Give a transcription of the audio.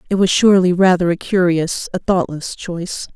It was surely rather a curious, a thoughtless choice.